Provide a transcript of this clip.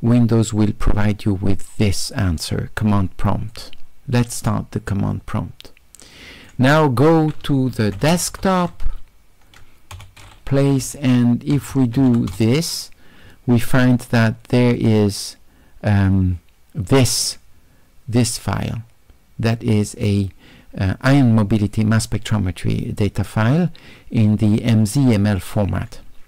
Windows will provide you with this answer, command prompt. Let's start the command prompt. Now go to the desktop, place, and if we do this, we find that there is this file that is a ion mobility mass spectrometry data file in the MZML format.